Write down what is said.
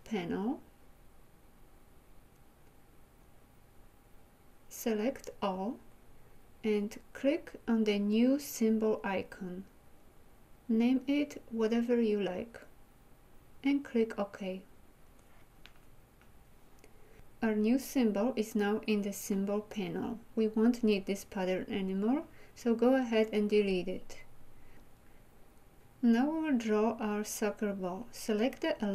panel, select all and click on the new symbol icon. Name it whatever you like and click OK. Our new symbol is now in the symbol panel. We won't need this pattern anymore, so go ahead and delete it. Now we will draw our soccer ball. Select the